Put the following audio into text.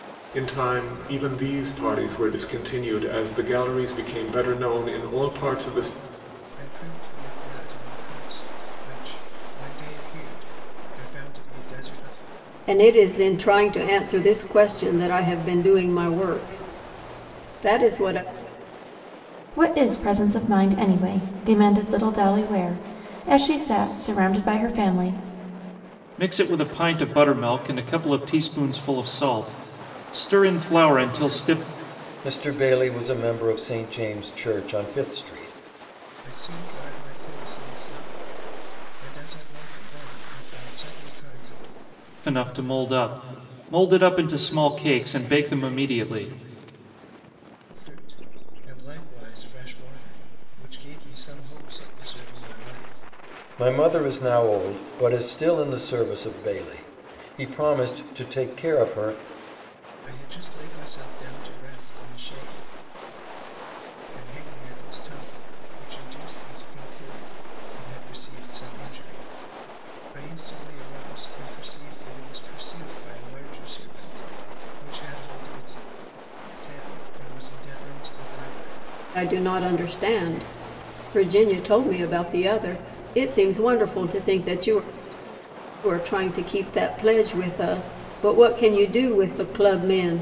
In time, even these parties were discontinued as the galleries became better known in all parts of the city. They proved to be a village among coast, which, when day appeared, they found to be a desert. And it is in trying to answer this question that I have been doing my work. That is What is presence of mind, anyway? Demanded little Dolly Ware, as she sat surrounded by her family. Mix it with a pint of buttermilk and a couple of teaspoons full of salt. Stir in flour until stiff. Mr. Bailey was a member of St. James Church on 5th Street. I soon dried my clothes in the sun, and as I walked around, I found several kinds of enough to mold up. Mold it up into small cakes and bake them immediately. Fruit, and likewise fresh water, which gave me some hopes of preserving my life. My mother is now old, but is still in the service of Bailey. He promised to take care of her. I had just laid myself down to rest in the shade, and hanging at its tongue, which induced me to conclude it had received some injury. I instantly arose and perceived that it was pursued by a larger serpent, which had hold of its tail and was endeavoring to devour it. I do not understand. Virginia told me about the other. It seems wonderful to think that you are trying to keep that pledge with us. But what can you do with the club men?